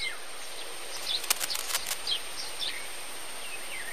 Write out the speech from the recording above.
(no speech)